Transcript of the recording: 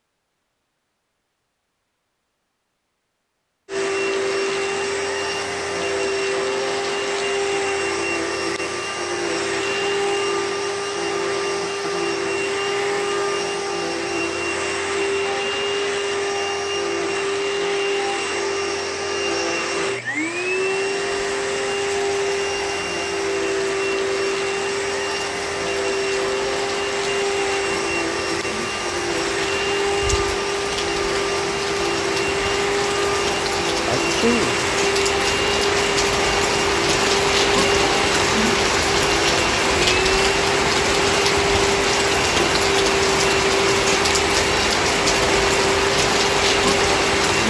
(no speech)